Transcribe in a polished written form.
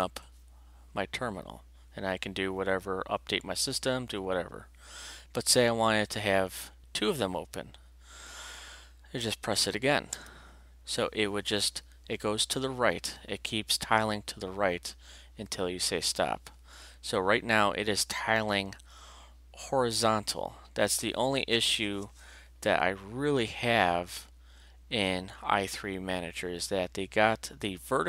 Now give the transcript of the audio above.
up my terminal, and I can do whatever, update my system, do whatever. But say I wanted to have 2 of them open, I just press it again. So it goes to the right. It keeps tiling to the right until you say stop. So right now it is tiling horizontal. That's the only issue that I really have in i3 Manager, is that they got the vertical